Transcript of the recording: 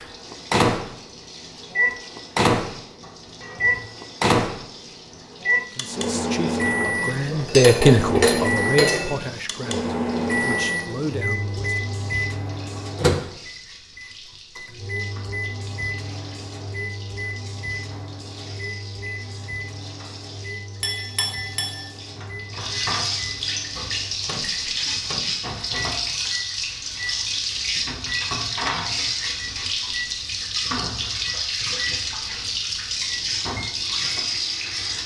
Consists chiefly of grand bare pinnacles of a red potash granite, which low down